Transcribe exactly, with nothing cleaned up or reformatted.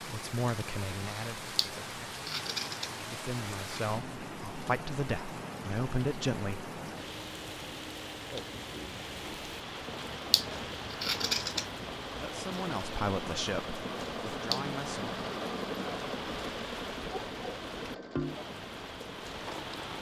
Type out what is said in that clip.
It's more of a Canadian adage. Defend myself. I'll fight to the death. I opened it gently. Let someone else pilot the ship. Withdrawing my sword.